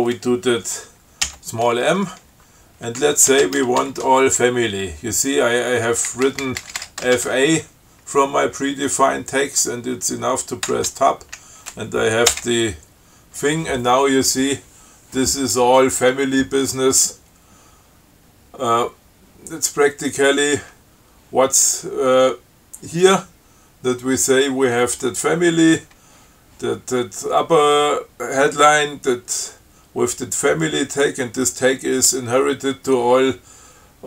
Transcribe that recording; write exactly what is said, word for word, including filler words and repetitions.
We do that small m, and let's say we want all family. You see, I, I have written F A from my predefined text, and it's enough to press tab, and I have the thing, and now you see this is all family business. Uh, it's practically what's uh, here, that we say we have that family, that, that upper headline, that with that family tag, and this tag is inherited to all